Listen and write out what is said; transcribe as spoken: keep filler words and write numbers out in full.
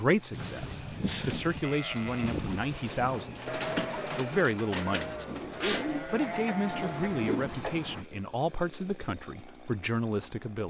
great success, the circulation running up to ninety thousand, though very little money was made. But it gave Mister Greeley a reputation in all parts of the country for journalistic ability.